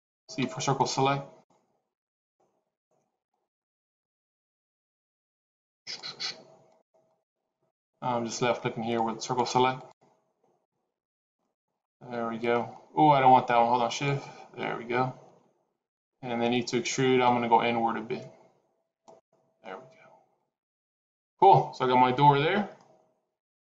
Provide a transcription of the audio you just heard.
See for circle select. I'm just left clicking here with circle select. There we go. Oh, I don't want that one. Hold on, shift. There we go. And then need to extrude. I'm going to go inward a bit. There we go. Cool. So I got my door there.